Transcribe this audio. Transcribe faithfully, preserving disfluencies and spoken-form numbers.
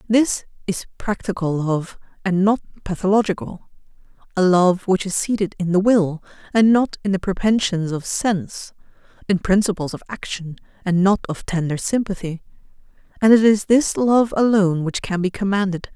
This is practical love and not pathological, a love which is seated in the will and not in the propensions of sense, in principles of action and not of tender sympathy. And it is this love alone which can be commanded